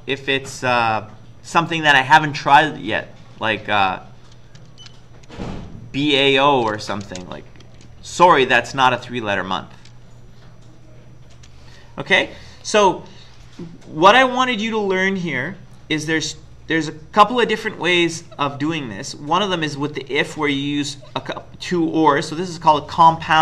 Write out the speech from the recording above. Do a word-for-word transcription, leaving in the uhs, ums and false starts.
if it's uh, something that I haven't tried yet, like uh, B A O or something. Like, sorry, that's not a three-letter month. Okay, so what I wanted you to learn here is there's there's a couple of different ways of doing this. One of them is with the if, where you use a, two ors. So this is called a compound